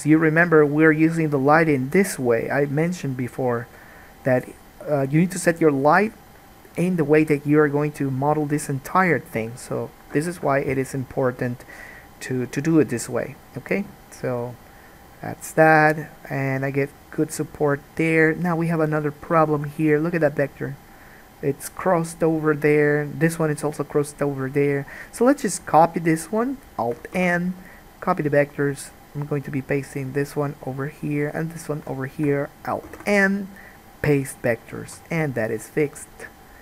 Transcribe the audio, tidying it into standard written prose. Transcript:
You remember we're using the light in this way. I mentioned before that you need to set your light in the way that you are going to model this entire thing. So this is why it is important to do it this way. Okay, so that's that, and I get good support there. Now we have another problem here. Look at that vector. It's crossed over there. This one is also crossed over there. So let's just copy this one, Alt-N, copy the vectors. I'm going to be pasting this one over here and this one over here, Alt-N, paste vectors, and that is fixed.